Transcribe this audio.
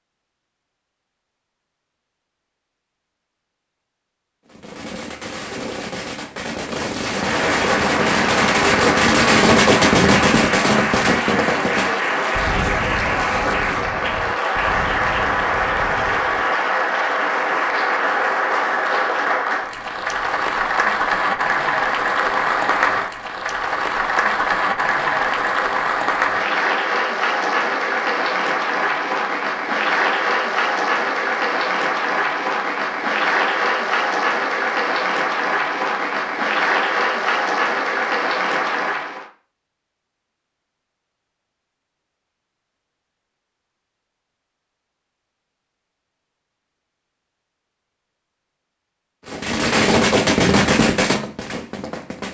(no speech)